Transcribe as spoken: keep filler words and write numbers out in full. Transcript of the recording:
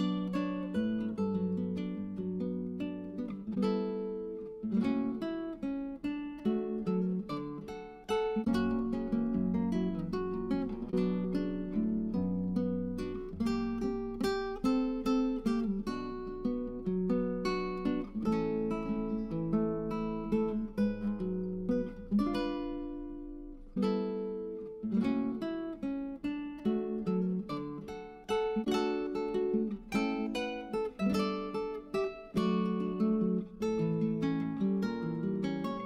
(no speech)